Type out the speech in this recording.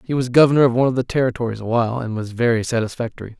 He was governor of one of the territories a while and was very satisfactory.